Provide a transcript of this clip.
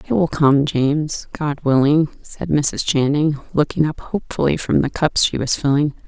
"It will come, James, God willing," said Mrs. Channing, looking up hopefully from the cups she was filling.